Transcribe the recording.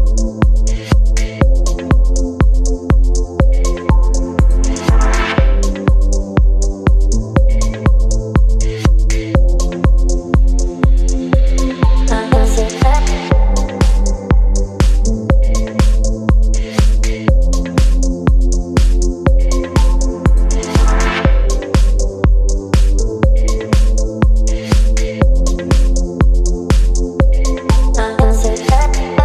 (no speech)